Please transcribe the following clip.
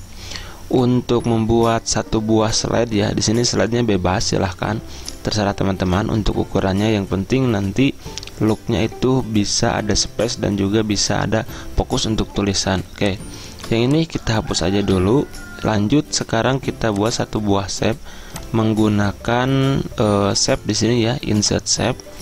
Untuk membuat satu buah slide ya, di sini slide-nya bebas, silahkan terserah teman-teman untuk ukurannya. Yang penting nanti looknya itu bisa ada space dan juga bisa ada fokus untuk tulisan. Oke, yang ini kita hapus aja dulu. Lanjut, sekarang kita buat satu buah shape menggunakan shape di sini ya, insert shape.